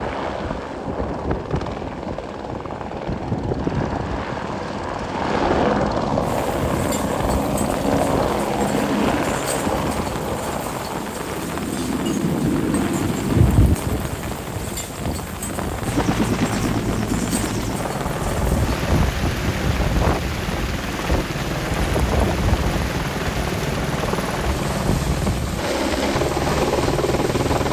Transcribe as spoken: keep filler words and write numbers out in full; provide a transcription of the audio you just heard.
(no speech)